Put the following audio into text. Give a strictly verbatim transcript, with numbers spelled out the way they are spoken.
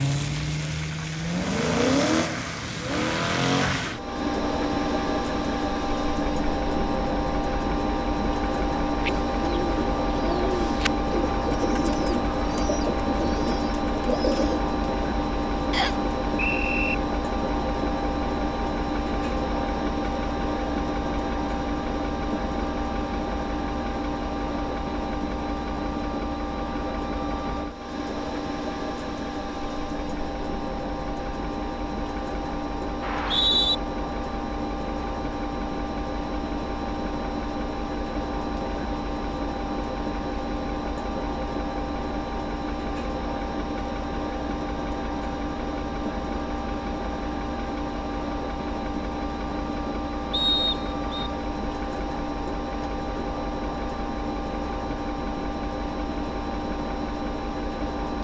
(no speech)